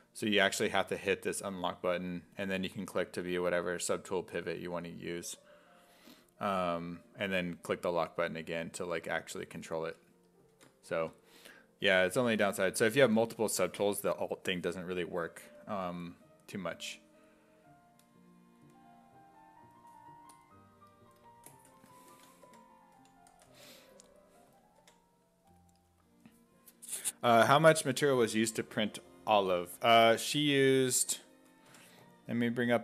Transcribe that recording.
So you actually have to hit this unlock button, and then you can click to view whatever subtool pivot you want to use. And then click the lock button again to like actually control it. So yeah, it's only a downside. So if you have multiple subtools, the alt thing doesn't really work too much. How much material was used to print Olive? She used, let me bring up